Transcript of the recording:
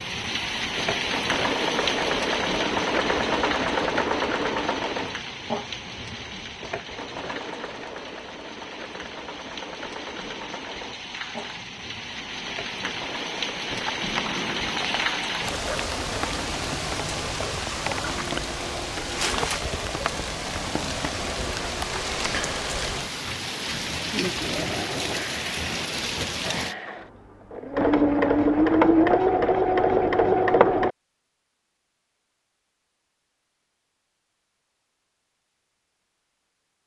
(no speech)